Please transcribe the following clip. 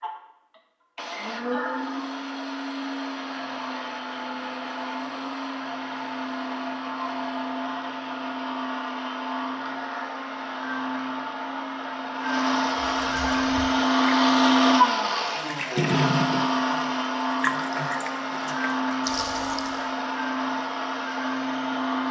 (no speech)